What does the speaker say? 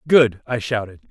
"Good," I shouted.